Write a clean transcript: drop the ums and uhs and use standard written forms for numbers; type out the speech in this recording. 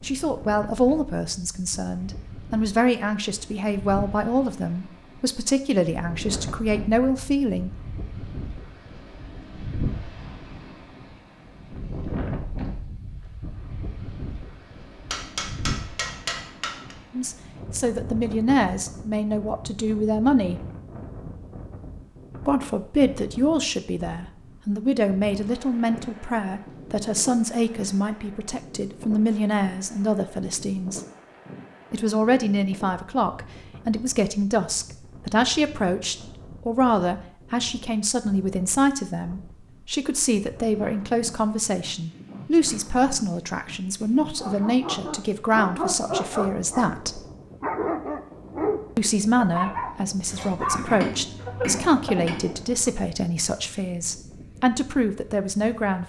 She thought well of all the persons concerned, and was very anxious to behave well by all of them, was particularly anxious to create no ill feeling. So that the millionaires may know what to do with their money. God forbid that yours should be there, and the widow made a little mental prayer that her son's acres might be protected from the millionaires and other Philistines. It was already nearly 5 o'clock, and it was getting dusk, but as she approached, or rather, as she came suddenly within sight of them, she could see that they were in close conversation. Lucy's personal attractions were not of a nature to give ground for such a fear as that. Lucy's manner, as Mrs. Roberts approached, was calculated to dissipate any such fears, and to prove that there was no ground